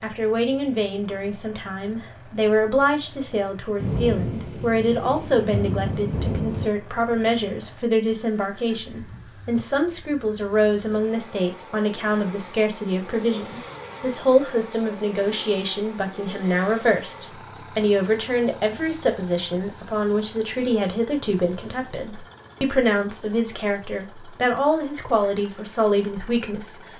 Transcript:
After waiting in vain during some time, they were obliged to sail towards Zealand, where it had also been neglected to concert proper measures for their disembarkation, and some scruples arose among the States on account of the scarcity of provisions. This whole system of negotiation Buckingham now reversed, and he overturned every supposition upon which the treaty had hitherto been conducted. He pronounced of his character that all his qualities were sullied with weakness,